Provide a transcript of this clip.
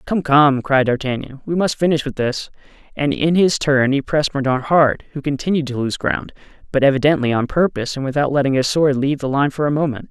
"Come, come," cried D'Artagnan, "we must finish with this." And in his turn he pressed Mordaunt hard, who continued to lose ground, but evidently on purpose and without letting his sword leave the line for a moment.